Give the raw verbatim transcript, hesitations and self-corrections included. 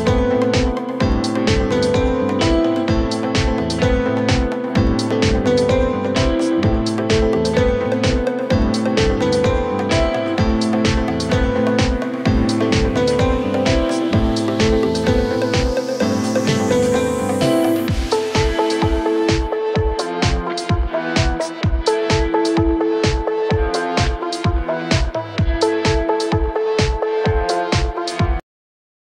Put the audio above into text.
(no speech)